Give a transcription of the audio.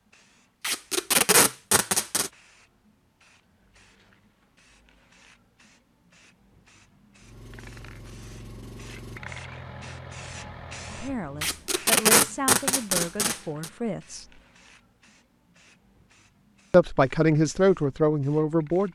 Perilous, that lay south of the Burg of the Four Friths. By cutting his throat or throwing him overboard.